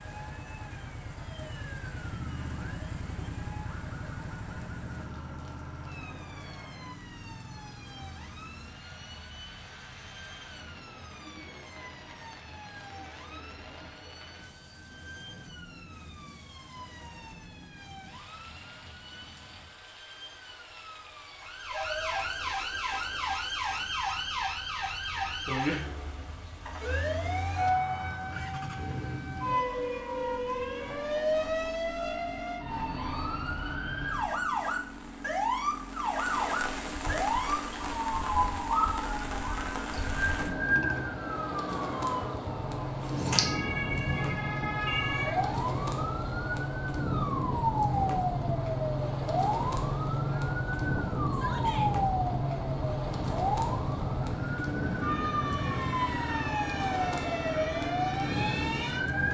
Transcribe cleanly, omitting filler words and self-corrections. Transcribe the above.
Oye.